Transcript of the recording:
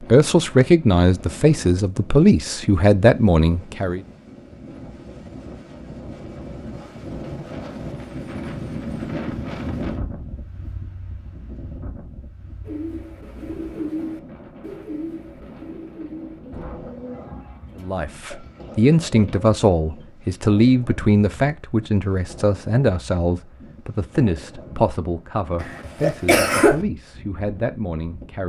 Ursus recognized the faces of the police who had that morning carried. Life. The instinct of us all is to leave between the fact which interests us and ourselves but the thinnest possible cover. Faces of the police who had that morning carried